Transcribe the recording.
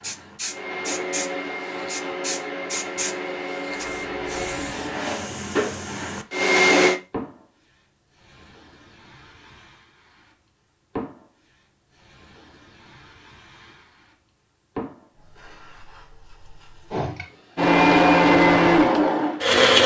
(no speech)